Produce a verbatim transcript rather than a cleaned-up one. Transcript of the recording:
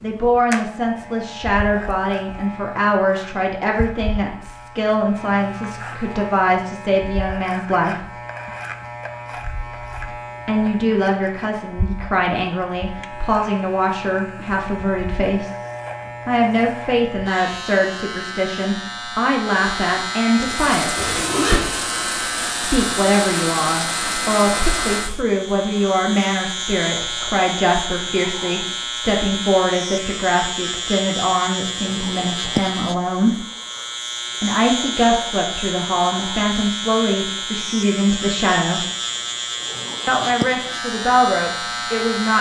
They bore on the senseless, shattered body, and for hours tried everything that skill and sciences could devise to save the young man's life. "And you do love your cousin," he cried angrily, pausing to wash her half-averted face. "I have no faith in that absurd superstition. I laugh at and defy it. Speak whatever you are, or I'll quickly prove whether you are man or spirit," cried Jasper fiercely, stepping forward as if to grasp the extended arm that seemed to menace him alone. An icy gust swept through the hall, and the phantom slowly receded into the shadow. "Felt my wrist for the bell rope. It was not